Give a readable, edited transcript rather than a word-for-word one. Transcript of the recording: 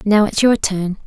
Now it's your turn.